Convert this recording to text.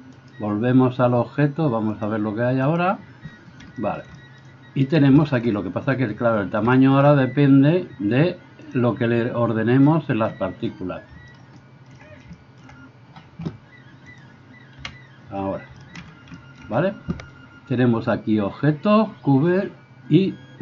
Volvemos al objeto, vamos a ver lo que hay ahora. Vale. Y tenemos aquí, lo que pasa que, claro, el tamaño ahora depende de lo que le ordenemos en las partículas. Ahora, ¿vale? Tenemos aquí objeto, cube y